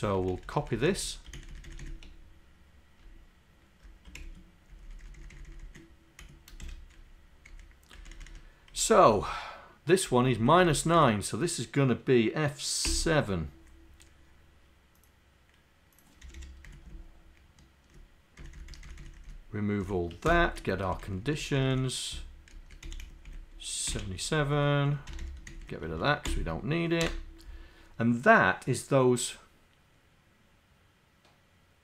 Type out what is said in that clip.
So we'll copy this. So this one is -9, so this is going to be F7. Remove all that, get our conditions. 77, get rid of that because we don't need it. And that is those